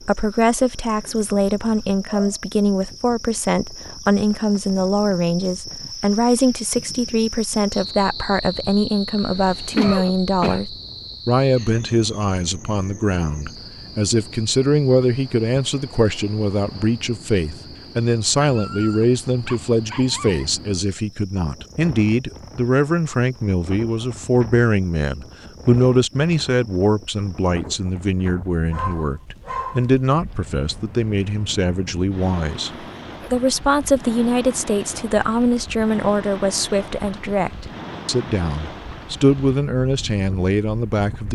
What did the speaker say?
A progressive tax was laid upon incomes beginning with 4% on incomes in the lower ranges and rising to 63% of that part of any income above $2 million. Raya bent his eyes upon the ground, as if considering whether he could answer the question without breach of faith, and then silently raised them to Fledgeby's face as if he could not. Indeed, the Reverend Frank Milvey was a forbearing man who noticed many sad warps and blights in the vineyard wherein he worked, and did not profess that they made him savagely wise. The response of the United States to the ominous German order was swift and direct. Sit down, stood with an earnest hand laid on the back of the